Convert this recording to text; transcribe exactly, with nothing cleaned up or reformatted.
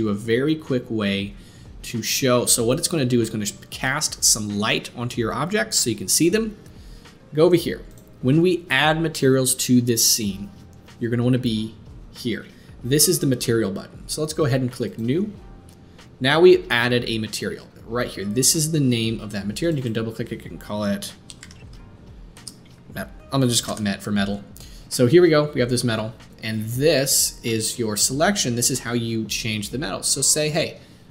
do a very quick way to show. So what it's going to do is going to cast some light onto your objects so you can see them. Go over here. When we add materials to this scene, you're going to want to be here. This is the material button. So let's go ahead and click new. Now we added a material right here. This is the name of that material. You can double click it and call it, I'm going to just call it met for metal. So here we go. We have this metal, and this is your selection. This is how you change the metal. So say, hey,